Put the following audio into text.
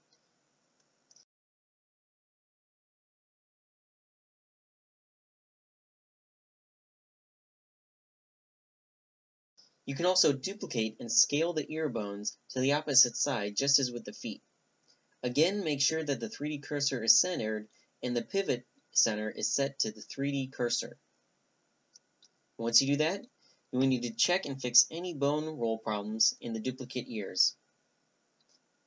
You can also duplicate and scale the ear bones to the opposite side just as with the feet. Again, make sure that the 3D cursor is centered and the pivot center is set to the 3D cursor. Once you do that, you will need to check and fix any bone roll problems in the duplicate ears.